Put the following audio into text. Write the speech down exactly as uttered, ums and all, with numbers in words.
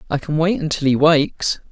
I can wait until he wakes.